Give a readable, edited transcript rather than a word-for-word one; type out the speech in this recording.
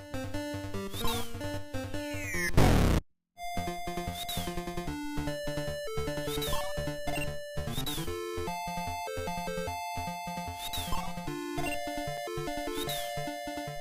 (no speech)